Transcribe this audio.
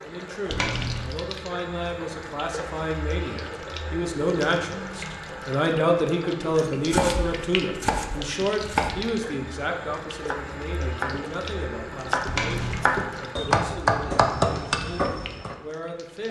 In truth, although the fine lad was a classifying maniac, he was no naturalist, and I doubt that he could tell a bonito from a tuna. In short, he was the exact opposite of a Canadian who knew nothing about classification, but could instantly where are the fish?